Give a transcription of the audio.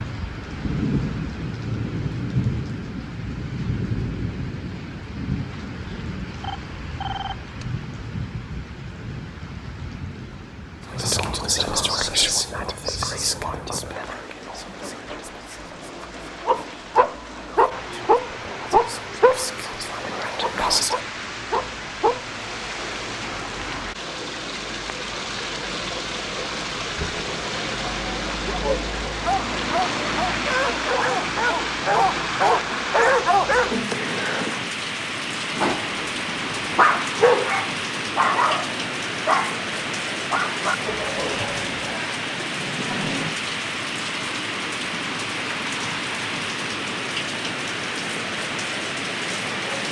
(no speech)